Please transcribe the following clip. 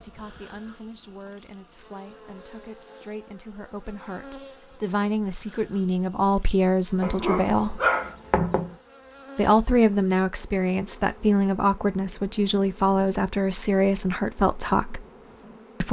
She caught the unfinished word in its flight and took it straight into her open heart, divining the secret meaning of all Pierre's mental travail. They all three of them now experienced that feeling of awkwardness which usually follows after a serious and heartfelt talk.